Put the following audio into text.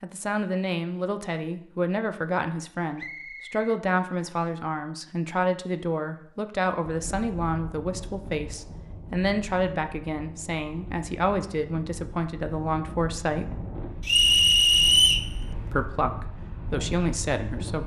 At the sound of the name, little Teddy, who had never forgotten his friend, struggled down from his father's arms and trotted to the door, looked out over the sunny lawn with a wistful face, and then trotted back again, saying, as he always did when disappointed at the longed-for sight, "Per Pluck," though she only said in her sober